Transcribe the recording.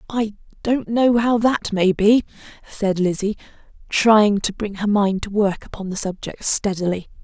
"I don't know how that may be," said Lizzie, trying to bring her mind to work upon the subject steadily.